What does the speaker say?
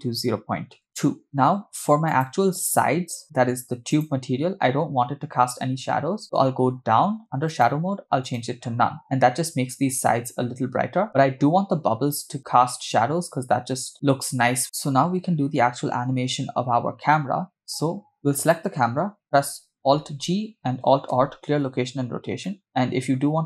to 0.2. Now for my actual sides, that is the tube material, I don't want it to cast any shadows. So I'll go down under shadow mode, I'll change it to none. And that just makes these sides a little brighter. But I do want the bubbles to cast shadows because that just looks nice. So now we can do the actual animation of our camera. So we'll select the camera, press Alt-G and Alt-R to clear location and rotation. And if you do want